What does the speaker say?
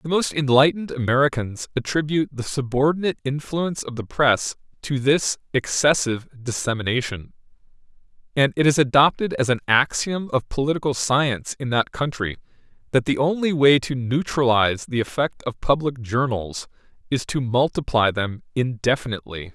The most enlightened Americans attribute the subordinate influence of the press to this excessive dissemination, and it is adopted as an axiom of political science in that country that the only way to neutralize the effect of public journals is to multiply them indefinitely.